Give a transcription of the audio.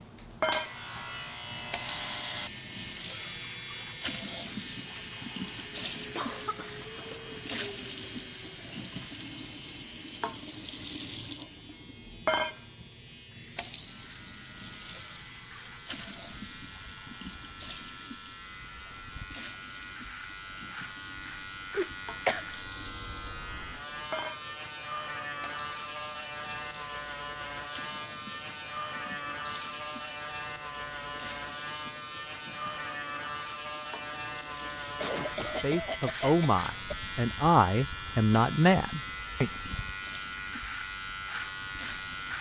Face of oh my, and I am not mad.